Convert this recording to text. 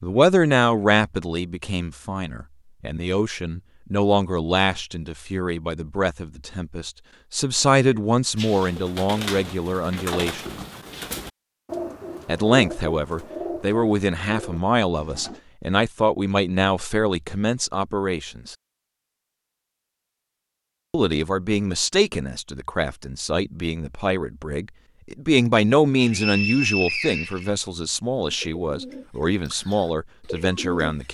The weather now rapidly became finer, and the ocean, no longer lashed into fury by the breath of the tempest, subsided once more into long, regular undulations. At length, however, they were within half a mile of us, and I thought we might now fairly commence operations. The possibility of our being mistaken as to the craft in sight being the pirate brig, it being by no means an unusual thing for vessels as small as she was, or even smaller, to venture around the